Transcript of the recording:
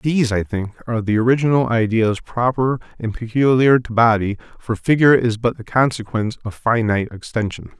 These, I think, are the original ideas proper and peculiar to body, for figure is but the consequence of finite extension.